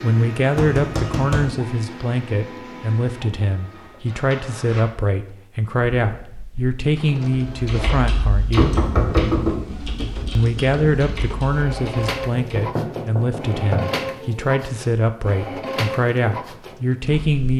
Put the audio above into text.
When we gathered up the corners of his blanket and lifted him, he tried to sit upright and cried out, "You're taking me to the front, aren't you?" When we gathered up the corners of his blanket and lifted him, he tried to sit upright and cried out, "You're taking me